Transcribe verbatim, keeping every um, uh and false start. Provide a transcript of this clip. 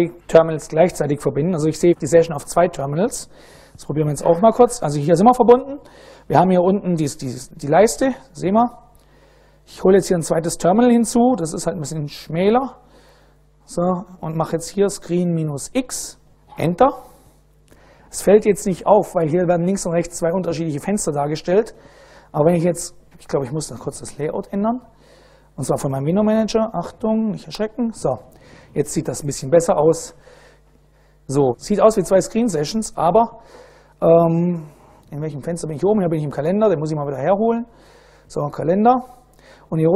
Terminals gleichzeitig verbinden. Also ich sehe die Session auf zwei Terminals. Das probieren wir jetzt auch mal kurz. Also hier sind wir verbunden. Wir haben hier unten die, die, die Leiste, sehen wir. Ich hole jetzt hier ein zweites Terminal hinzu. Das ist halt ein bisschen schmäler. So, und mache jetzt hier Screen-X, Enter. Es fällt jetzt nicht auf, weil hier werden links und rechts zwei unterschiedliche Fenster dargestellt. Aber wenn ich jetzt, ich glaube, ich muss dann kurz das Layout ändern. Und zwar von meinem Window Manager. Achtung, nicht erschrecken. So, jetzt sieht das ein bisschen besser aus. So, sieht aus wie zwei Screen Sessions, aber ähm, in welchem Fenster bin ich oben? Hier bin ich im Kalender, den muss ich mal wieder herholen. So, Kalender. Und hier